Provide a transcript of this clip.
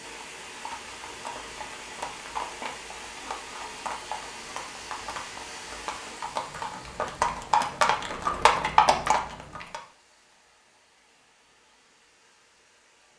(no speech)